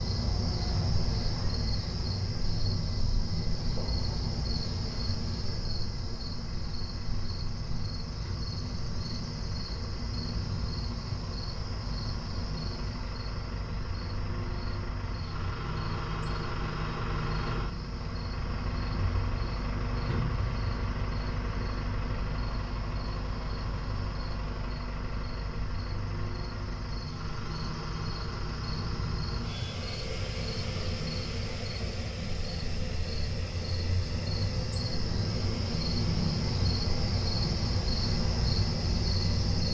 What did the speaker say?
(no speech)